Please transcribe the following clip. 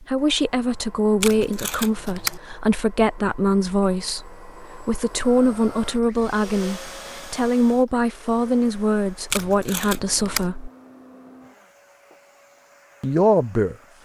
How was she ever to go away into comfort and forget that man's voice, with the tone of unutterable agony, telling more by far than his words of what he had to suffer? Your birth